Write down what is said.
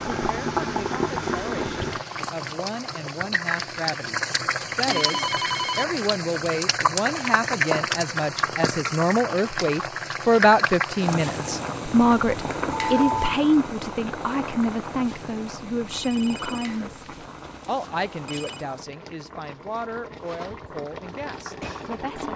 Prepare for takeoff acceleration of 1 1/2 gravity. That is, everyone will weigh 1/2 again as much as his normal Earth weight for about 15 minutes. Margaret, it is painful to think I can never thank those who have shown you kindness. All I can do at dowsing is find water, oil, coal, and gas. The better.